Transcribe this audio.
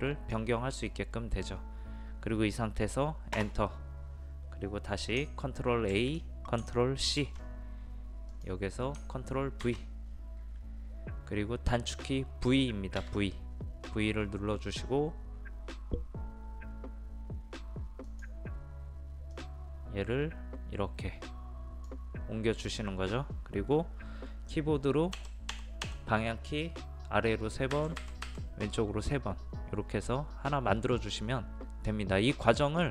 변경할 수 있게끔 되죠. 그리고 이 상태에서 엔터, 그리고 다시 컨트롤 A, 컨트롤 C, 여기서 컨트롤 V, 그리고 단축키 V입니다. V를 눌러주시고 얘를 이렇게 옮겨 주시는 거죠. 그리고 키보드로 방향키 아래로 3번, 왼쪽으로 3번 이렇게 해서 하나 만들어 주시면 됩니다. 이 과정을